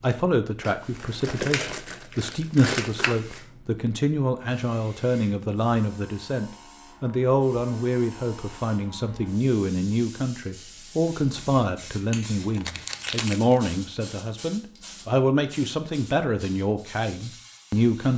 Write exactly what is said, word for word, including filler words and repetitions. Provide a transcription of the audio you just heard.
I followed the track with precipitation. The steepness of the slope, the continual agile turning of the line of the descent, and the old unwearied hope of finding something new in a new country, all conspired to lend me wings. "In the morning," said the husband, "I will make you something better than your cane." New country.